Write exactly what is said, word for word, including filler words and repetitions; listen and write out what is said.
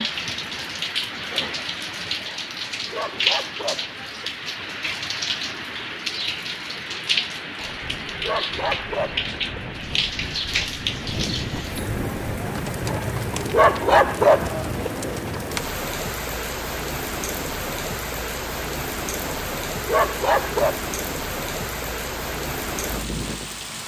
(no speech)